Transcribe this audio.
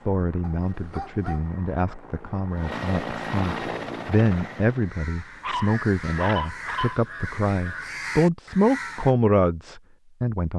authority mounted the tribune and asked the comrades not to smoke. Then everybody, smokers and all, took up the cry, "Don't smoke, comrades!" and went on.